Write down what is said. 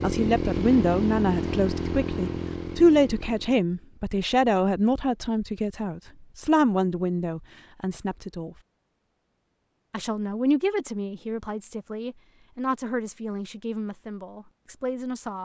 as he leapt at the window, Nana had closed it quickly, too late to catch him, but his shadow had not had time to get out. Slam went the window and snapped it off. "I shall know when you give it to me," he replied stiffly, and not to hurt his feelings she gave him a thimble. Explains in a sob.